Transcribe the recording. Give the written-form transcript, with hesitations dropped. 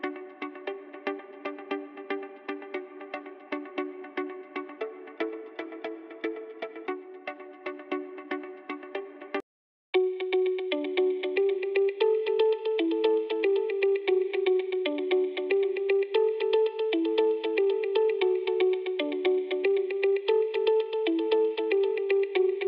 (no speech)